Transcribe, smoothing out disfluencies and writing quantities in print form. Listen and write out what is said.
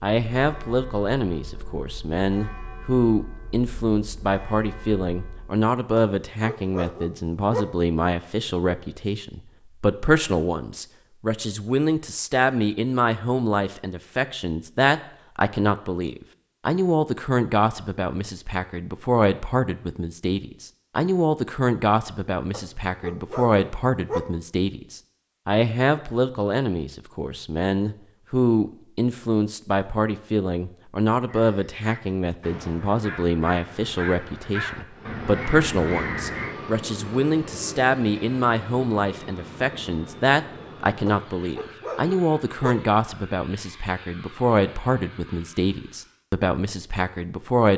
I have political enemies, of course, men who, influenced by party feeling, are not above attacking methods and possibly my official reputation, but personal ones, wretches willing to stab me in my home life and affections, that I cannot believe. I knew all the current gossip about Mrs. Packard before I had parted with Miss Davies. I have political enemies, of course, men who, influenced by party feeling, are not above attacking methods and possibly my official reputation, but personal ones, wretches willing to stab me in my home life and affections, that I cannot believe. I knew all the current gossip about Mrs. Packard before I had parted with Miss Davies.